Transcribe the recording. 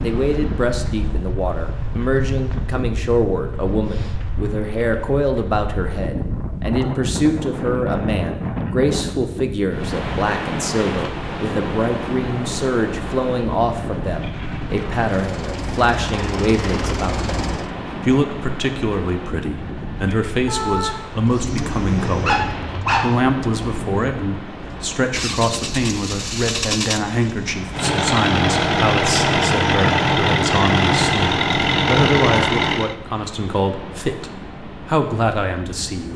They waded breast-deep in the water, emerging, coming shoreward, a woman, with her hair coiled about her head, and in pursuit of her a man, graceful figures of black and silver, with a bright green surge flowing off from them, a pattern of flashing wavelets about them. She looked particularly pretty, and her face was a most becoming color. The lamp was before it, and stretched across the pane with a red bandana handkerchief. Sir Simon's. Alice, said Bert, who had his arm on his sleeve, but otherwise looked what Conniston called fit. How glad I am to see you.